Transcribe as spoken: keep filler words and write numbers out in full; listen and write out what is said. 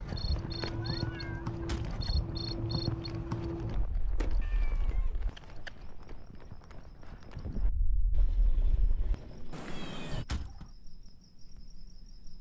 (no speech)